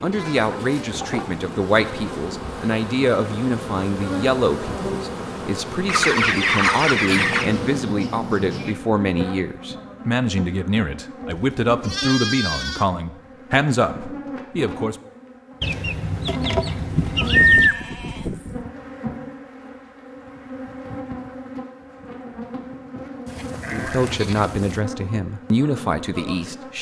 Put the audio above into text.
Under the outrageous treatment of the white peoples, an idea of unifying the yellow peoples is pretty certain to become audibly and visibly operative before many years. Managing to get near it, I whipped it up and threw the beat on him, calling, "Hands up!" He, of course, the approach had not been addressed to him. Unify to the east,